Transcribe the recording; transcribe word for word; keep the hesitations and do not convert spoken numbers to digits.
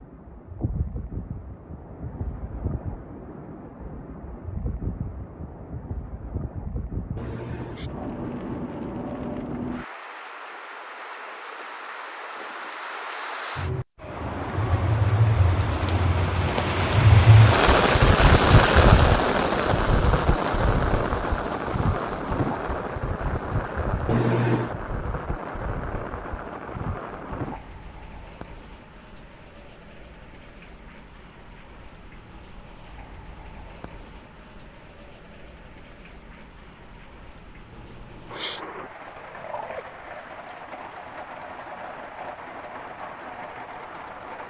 (no speech)